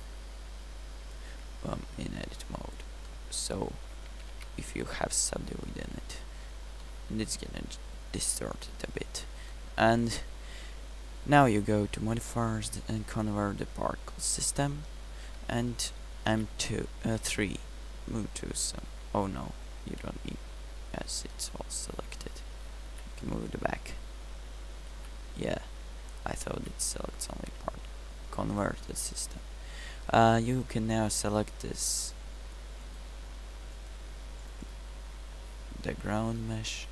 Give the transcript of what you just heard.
in edit mode. So if you have subdivided it, it's gonna distort it a bit. And now you go to modifiers and convert the particle system, and M3 move to some. Oh no, you don't need. Yes, it's all selected. You can move it back. Yeah, I thought it selects only part. Convert the system. You can now select this, the ground mesh,